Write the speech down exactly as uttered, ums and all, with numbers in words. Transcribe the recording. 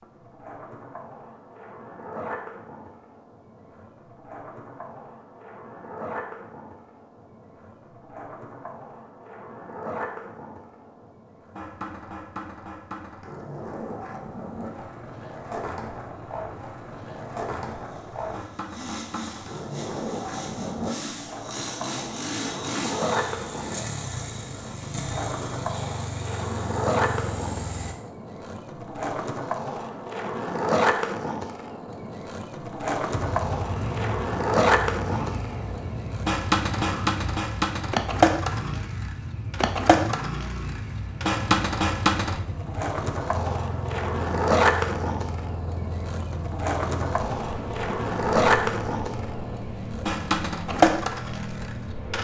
(no speech)